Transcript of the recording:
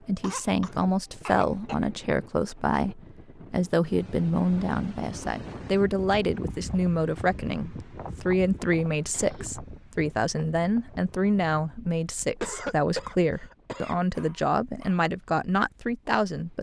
and he sank, almost fell, on a chair close by, as though he had been mown down by a scythe. They were delighted with this new mode of reckoning. 3 and 3 made 6. 3,000 then, and 3 now made 6. That was clear. On to the job, and might have got not 3,000, but